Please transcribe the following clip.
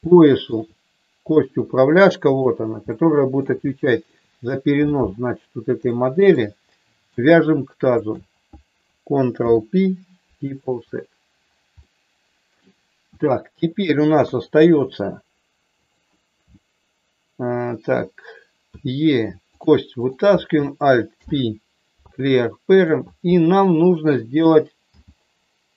поясу кость управляшка, вот она, которая будет отвечать за перенос, значит, вот этой модели. Вяжем к тазу. Ctrl-P, Keep Offset. Так, теперь у нас остается E, кость вытаскиваем, Alt-P, Clear Parent, и нам нужно сделать